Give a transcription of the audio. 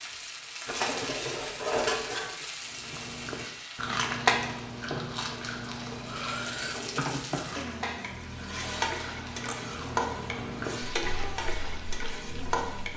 (no speech)